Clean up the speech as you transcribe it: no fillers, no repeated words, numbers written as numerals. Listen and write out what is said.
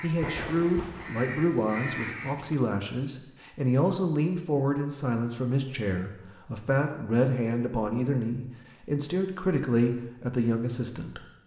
He had shrewd, light blue eyes with foxy lashes, and he also leaned forward in silence from his chair, a fat red hand upon either knee, and stared critically at the young assistant.